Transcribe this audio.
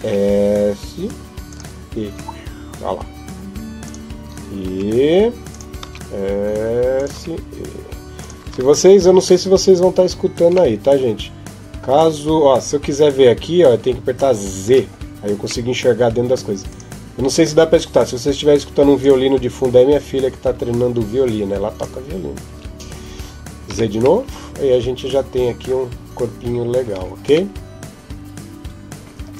S, E. Olha lá. E S, E. Eu não sei se vocês vão estar escutando aí, tá, gente? Se eu quiser ver aqui, ó, eu tenho que apertar Z. Aí eu consigo enxergar dentro das coisas. Eu não sei se dá pra escutar. Se você estiver escutando um violino de fundo, é minha filha que tá treinando o violino. Ela toca violino. Z de novo. E a gente já tem aqui um corpinho legal, ok?